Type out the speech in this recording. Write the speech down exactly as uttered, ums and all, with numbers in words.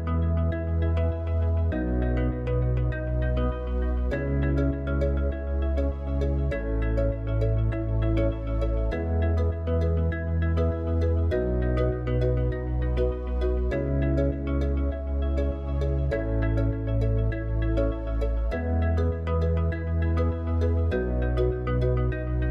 (no speech)